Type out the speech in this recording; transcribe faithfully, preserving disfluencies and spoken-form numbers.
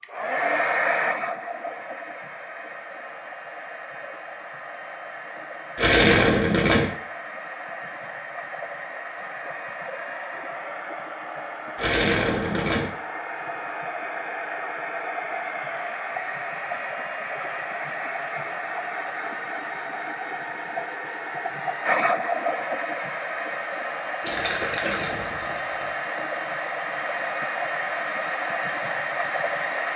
(no speech)